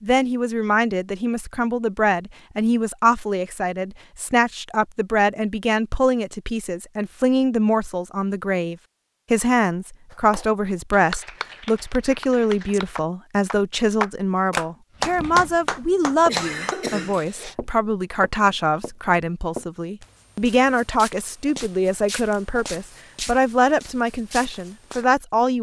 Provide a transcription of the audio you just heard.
Then he was reminded that he must crumble the bread, and he was awfully excited, snatched up the bread and began pulling it to pieces and flinging the morsels on the grave. His hands, crossed over his breast, looked particularly beautiful, as though chiseled in marble. "Karamazov, we love you!" A voice, probably Kartashov's, cried impulsively. I began our talk as stupidly as I could on purpose, but I've led up to my confession, for that's all you